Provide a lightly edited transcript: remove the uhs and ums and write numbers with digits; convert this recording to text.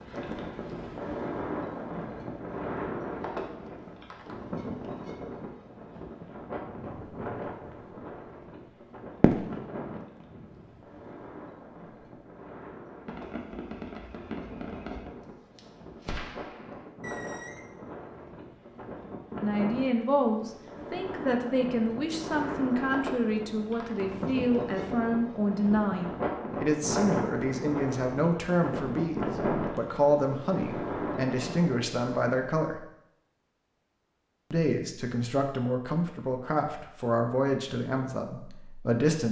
An idea involves think that they can wish something contrary to what they feel, affirm, or deny. It is singular these Indians have no term for bees, but call them honey, and distinguish them by their color. Days to construct a more comfortable craft for our voyage to the Amazon, a distance